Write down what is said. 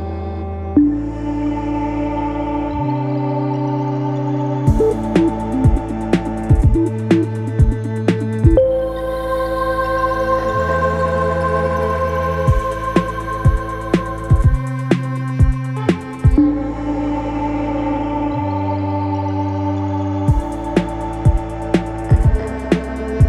(no speech)